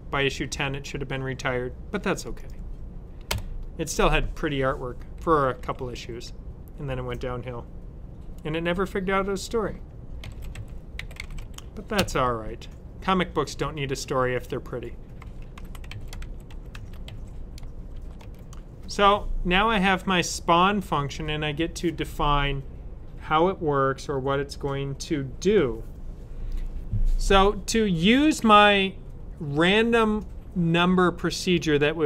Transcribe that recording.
by issue 10 it should have been retired, but that's okay. It still had pretty artwork for a couple issues, and then it went downhill. And it never figured out a story. But that's alright. Comic books don't need a story if they're pretty. So now I have my spawn function and I get to define how it works or what it's going to do. So to use my random number procedure that would